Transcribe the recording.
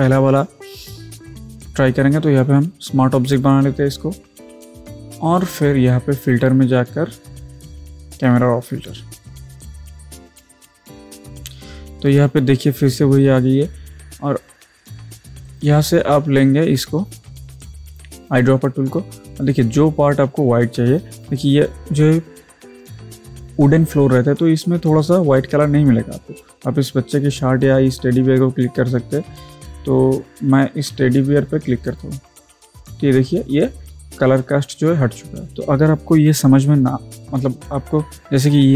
पहला वाला ट्राई करेंगे तो यहाँ पे हम स्मार्ट ऑब्जेक्ट बना लेते हैं इसको, और फिर यहाँ पे फिल्टर में जाकर कैमरा रॉ फिल्टर। तो यहाँ पे देखिए फिर से वही आ गई है, और यहाँ से आप लेंगे इसको आई ड्रॉपर टूल को। देखिए जो पार्ट आपको वाइट चाहिए, देखिए ये जो वुडन फ्लोर रहता है तो इसमें थोड़ा सा वाइट कलर नहीं मिलेगा आपको। आप इस बच्चे के शार्ट या इस टेडी बियर को क्लिक कर सकते हैं। तो मैं इस टेडी बियर पे क्लिक करता हूँ, तो ये देखिए ये कलर कास्ट जो है हट चुका है। तो अगर आपको ये समझ में ना, मतलब आपको जैसे कि